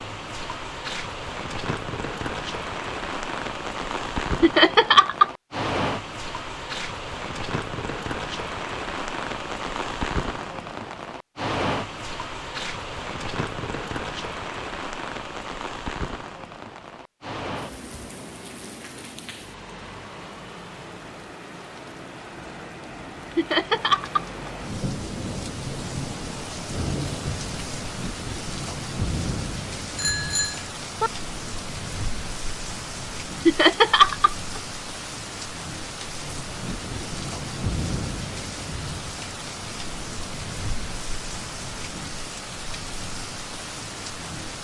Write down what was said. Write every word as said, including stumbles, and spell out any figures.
(no speech)